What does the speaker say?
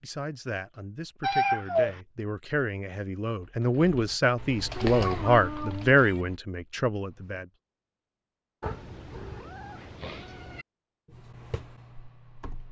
Besides that, on this particular day, they were carrying a heavy load, and the wind was southeast, blowing hard, the very wind to make trouble at the bad.